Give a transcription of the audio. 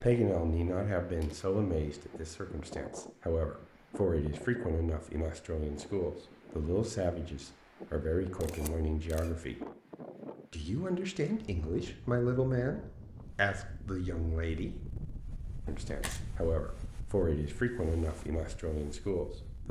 Paganel need not have been so amazed at this circumstance, however, for it is frequent enough in Australian schools. The little savages are very quick in learning geography. "Do you understand English, my little man?" asked the young lady. Circumstance, however, for it is frequent enough in Australian schools.